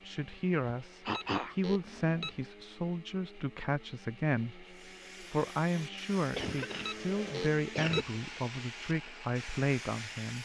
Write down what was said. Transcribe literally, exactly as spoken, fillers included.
should hear us, he will send his soldiers to catch us again, for I am sure he is still very angry over the trick I played on him.